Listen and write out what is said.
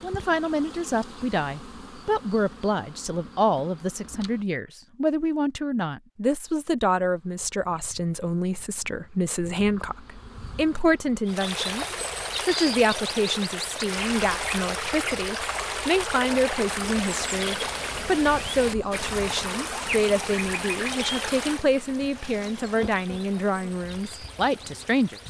When the final minute is up, we die. But we're obliged to live all of the 600 years, whether we want to or not. This was the daughter of Mr. Austen's only sister, Mrs. Hancock. Important inventions, such as the applications of steam, gas, and electricity, may find their places in history, but not so the alterations, great as they may be, which have taken place in the appearance of our dining and drawing rooms. Light to strangers,